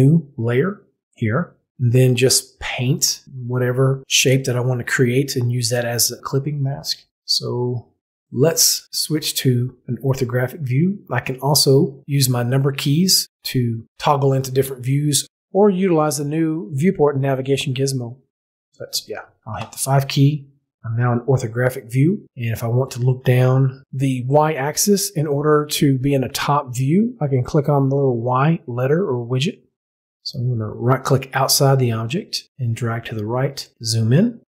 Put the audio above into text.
new layer here, then just paint whatever shape that I want to create and use that as a clipping mask. So let's switch to an orthographic view. I can also use my number keys to toggle into different views or utilize the new viewport navigation gizmo. But yeah, I'll hit the 5 key. I'm now in orthographic view. And if I want to look down the Y-axis in order to be in a top view, I can click on the little Y letter or widget. So I'm going to right click outside the object and drag to the right, zoom in.